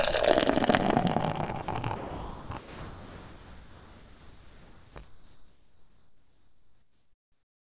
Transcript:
(no speech)